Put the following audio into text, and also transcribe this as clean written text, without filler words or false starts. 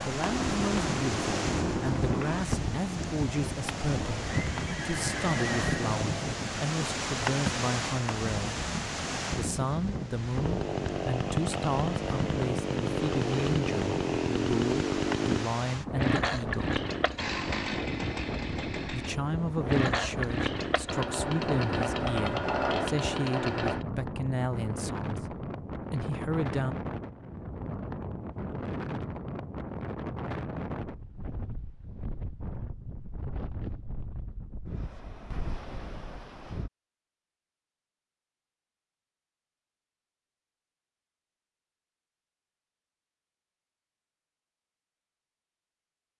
The land was beautiful, and the grass as gorgeous as purple. It was studded with flowers, and was traversed by a honey rail. The sun, the moon, and 2 stars are placed at the feet of the angel, the bull, the lion, and the eagle. The chime of a village church struck sweetly on his ear, satiated with bacchanalian songs, and he hurried down.